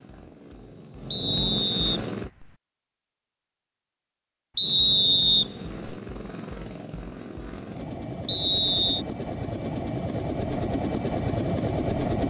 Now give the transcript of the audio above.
(no speech)